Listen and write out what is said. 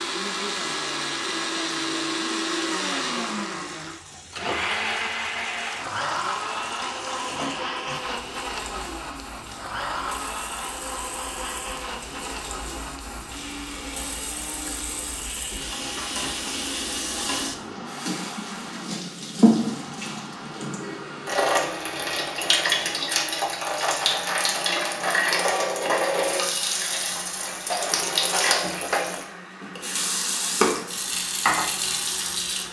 (no speech)